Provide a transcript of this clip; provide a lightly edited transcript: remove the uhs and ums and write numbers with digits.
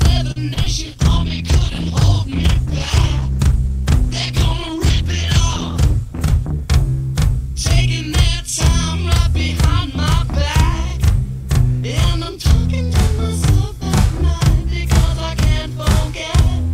(no speech)